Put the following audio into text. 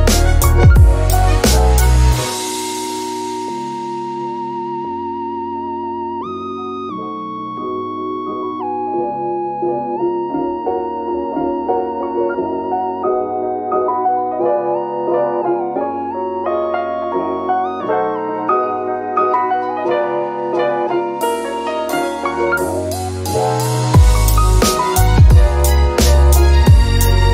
(no speech)